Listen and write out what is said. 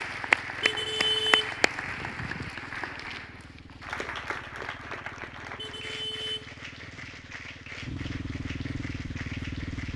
(no speech)